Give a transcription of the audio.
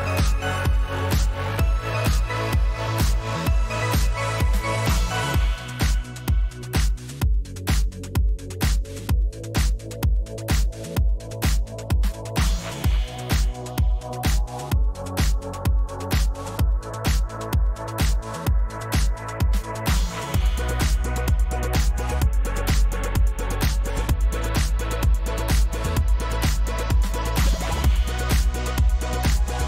(no speech)